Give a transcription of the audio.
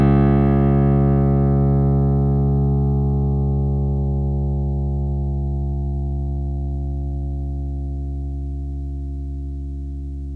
(no speech)